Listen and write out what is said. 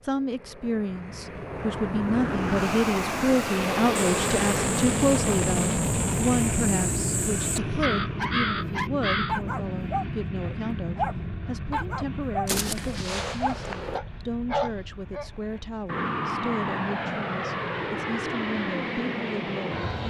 some experience, which would be nothing but a hideous cruelty and outrage to ask too closely about, one, perhaps, which he could, even if he would, poor fellow, give no account of, has put him temporarily at the world's most stone church with its square tower, stood amid trees, its eastern window faintly aglow with